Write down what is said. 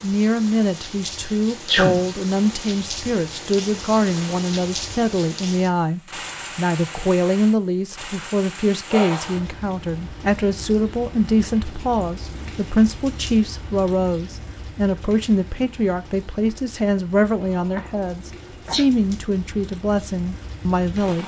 Near a minute these two old and untamed spirits stood regarding one another steadily in the eye, neither quailing in the least before the fierce gaze he encountered. After a suitable and decent pause, the principal chiefs arose, and approaching the patriarch they placed his hands reverently on their heads, seeming to entreat a blessing. "My village,"